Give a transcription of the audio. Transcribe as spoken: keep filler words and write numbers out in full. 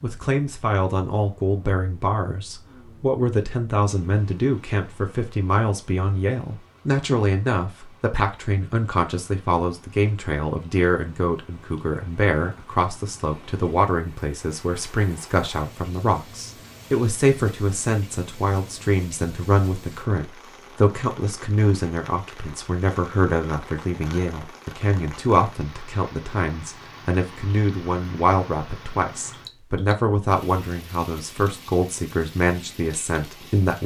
With claims filed on all gold-bearing bars, what were the ten thousand men to do camped for fifty miles beyond Yale? Naturally enough, the pack train unconsciously follows the game trail of deer and goat and cougar and bear across the slope to the watering places where springs gush out from the rocks. It was safer to ascend such wild streams than to run with the current, though countless canoes and their occupants were never heard of after leaving Yale, the canyon too often to count the times, and have canoed one wild rapid twice, but never without wondering how those first gold seekers managed the ascent in that